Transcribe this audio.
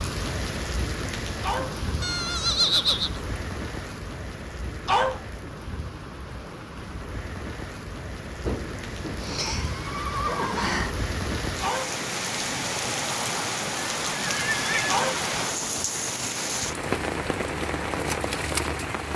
(no speech)